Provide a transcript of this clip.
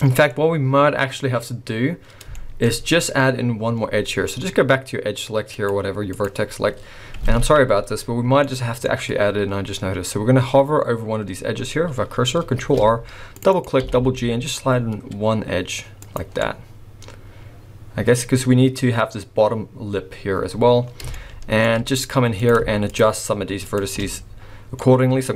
In fact, what we might actually have to do is just add in one more edge here. So just go back to your edge select here, or whatever, your vertex select. And I'm sorry about this, but we might just have to actually add it in, I just noticed. So we're gonna hover over one of these edges here with our cursor, Control R, double click, double G, and just slide in one edge like that. I guess because we need to have this bottom lip here as well. And just come in here and adjust some of these vertices accordingly. So